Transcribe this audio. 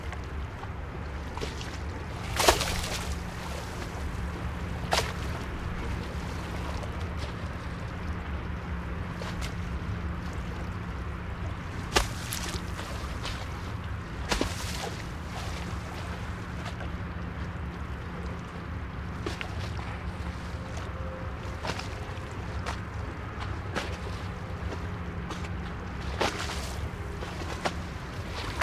(no speech)